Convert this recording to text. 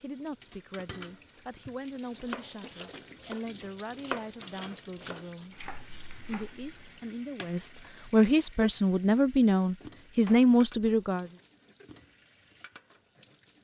He did not speak readily, but he went and opened the shutters, and let the ruddy light of dawn fill the room. In the east and in the west, where his person would never be known, his name was to be regarded.